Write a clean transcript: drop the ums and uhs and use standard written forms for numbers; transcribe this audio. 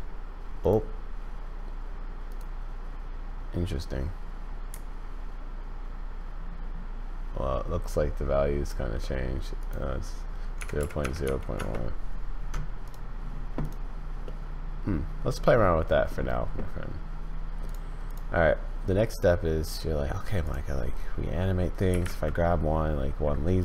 Oh, interesting. Well, it looks like the values kind of changed. It's 0.0.1. Let's play around with that for now, my friend. Alright, the next step is you're like, okay, Micah, like we animate things. If I grab one, like one leaves